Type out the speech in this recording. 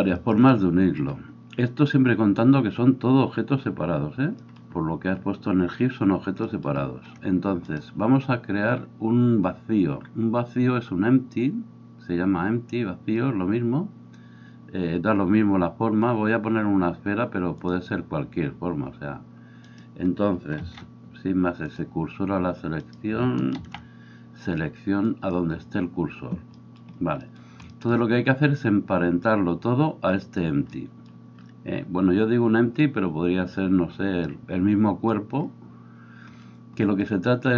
Varias formas de unirlo. Esto siempre contando que son todos objetos separados, por lo que has puesto en el GIF son objetos separados. Entonces vamos a crear un vacío. Un vacío es un empty, se llama empty, vacío, lo mismo. Da lo mismo la forma. Voy a poner una esfera, pero puede ser cualquier forma, o sea. Entonces, sin más, ese cursor a la selección a donde esté el cursor. Vale. Entonces lo que hay que hacer es emparentarlo todo a este empty. Bueno, yo digo un empty, pero podría ser, no sé, el mismo cuerpo, que lo que se trata es